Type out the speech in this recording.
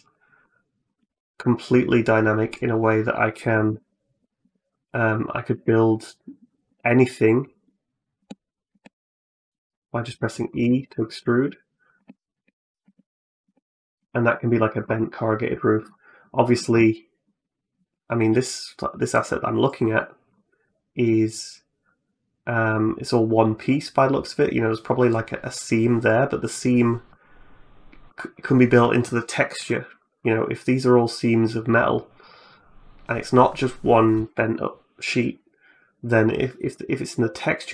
completely dynamic in a way that I can I could build anything by just pressing E to extrude, and that can be like a bent corrugated roof. Obviously, I mean, this asset that I'm looking at is it's all one piece by the looks of it. You know, there's probably like a seam there, but the seam can be built into the texture. You know, if these are all seams of metal and it's not just one bent up sheet, then if it's in the texture